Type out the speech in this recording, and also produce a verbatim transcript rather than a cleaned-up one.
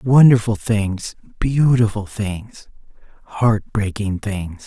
Wonderful things, beautiful things, heartbreaking things.